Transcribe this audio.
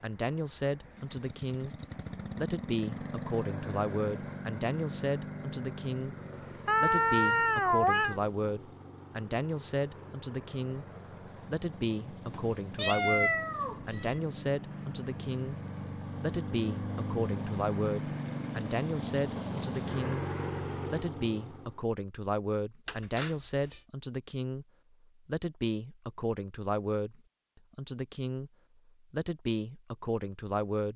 And Daniel said unto the king, Let it be according to thy word. And Daniel said unto the king, Let it be according to thy word. And Daniel said unto the king, Let it be according to thy word. And Daniel said unto the king, Let it be according to thy word. And Daniel said unto the king, Let it be according to thy word. And Daniel said unto the king, Let it be according to thy word. Unto the king, Let it be according to thy word.